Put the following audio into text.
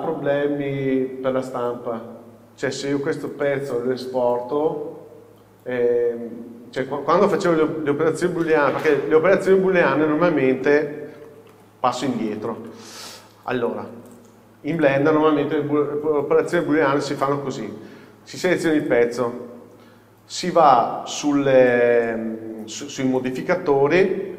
Problemi per la stampa, cioè se io questo pezzo lo esporto, cioè quando facevo le operazioni booleane, perché le operazioni booleane normalmente passo indietro, allora in Blender normalmente le operazioni booleane si fanno così: si seleziona il pezzo, si va sui modificatori,